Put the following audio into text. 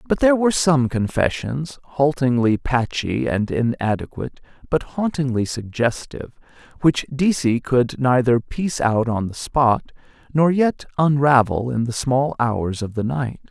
But there were some confessions, haltingly patchy and inadequate, but hauntingly suggestive, which Deasy could neither piece out on the spot, nor yet unravel in the small hours of the night.